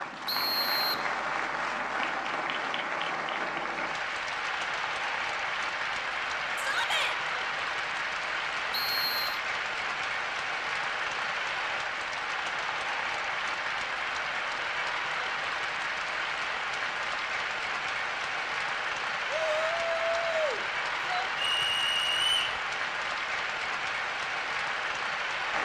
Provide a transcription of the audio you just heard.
(no speech)